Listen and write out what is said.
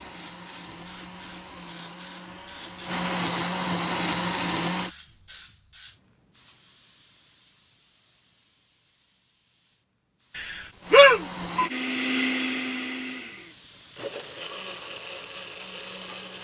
(no speech)